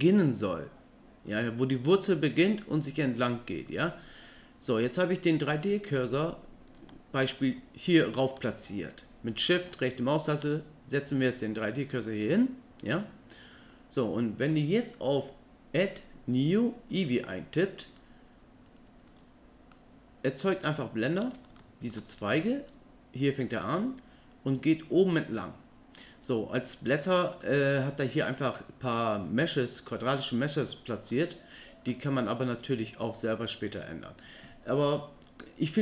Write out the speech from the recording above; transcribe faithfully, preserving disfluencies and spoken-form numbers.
beginnen soll. Ja, wo die Wurzel beginnt und sich entlang geht. Ja? So, jetzt habe ich den drei D-Cursor Beispiel hier rauf platziert. Mit Shift, rechte Maustaste setzen wir jetzt den drei D-Cursor hier hin. Ja? So, und wenn ihr jetzt auf Add New Eevee eintippt, erzeugt einfach Blender diese Zweige. Hier fängt er an und geht oben entlang. So, als Blätter äh, hat er hier einfach ein paar Meshes, quadratische Meshes platziert. Die kann man aber natürlich auch selber später ändern. Aber ich finde